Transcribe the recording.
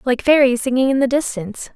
like fairies singing in the distance.